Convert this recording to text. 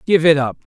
Give it up.